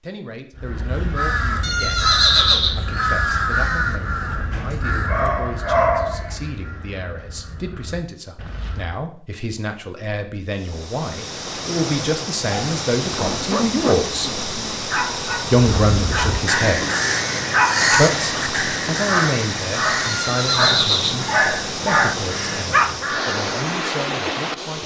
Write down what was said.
At any rate, there is no more for you to get. I confess that at that moment the idea of our boy's chance of succeeding with the heiress did present itself. Now, if his natural heir be then your wife, it will be just the same as though the property were yours. Young Grundle shook his head, but as I remained there in silent meditation, death recalled its counsel that my only son was not quite